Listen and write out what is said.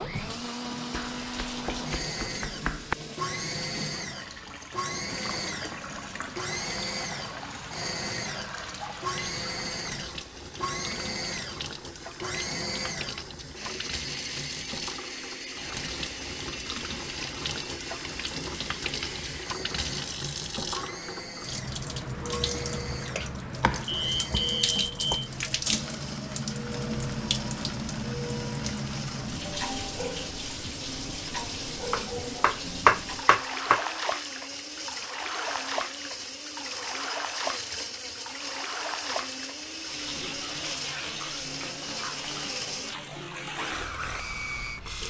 (no speech)